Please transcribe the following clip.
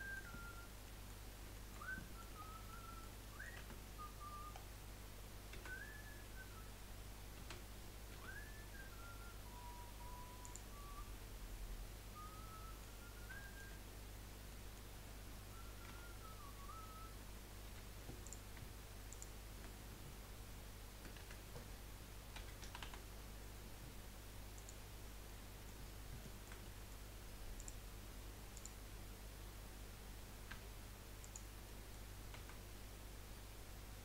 (no speech)